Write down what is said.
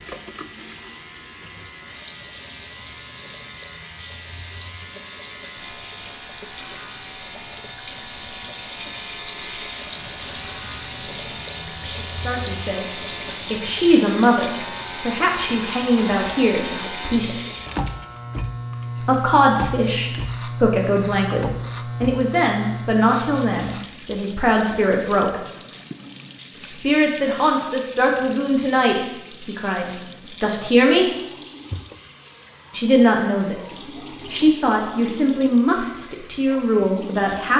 Darcy said, "If she's a mother, perhaps she's hanging about here to help Peter." "A codfish," Hook echoed blankly, and it was then, but not till then, that his proud spirit broke. "Spirit that haunts this dark lagoon tonight," he cried, "dost hear me?" She did not know this. She thought you simply must stick to your rules about half